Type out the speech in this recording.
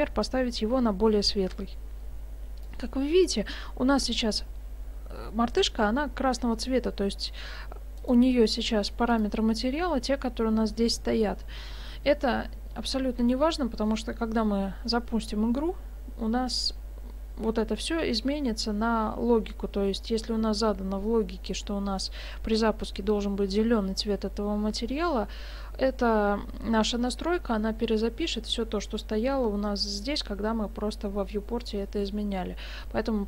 поставить его на более светлый. Как вы видите, у нас сейчас мартышка, она красного цвета, то есть у нее сейчас параметры материала, те, которые у нас здесь стоят. Это абсолютно не важно, потому что когда мы запустим игру, у нас вот это все изменится на логику. То есть если у нас задано в логике, что у нас при запуске должен быть зеленый цвет этого материала, это наша настройка, она перезапишет все то, что стояло у нас здесь, когда мы просто во вьюпорте это изменяли. Поэтому